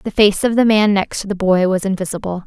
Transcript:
The face of the man next to the boy was invisible.